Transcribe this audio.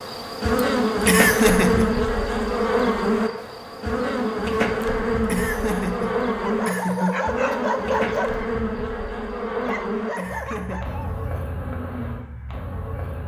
(no speech)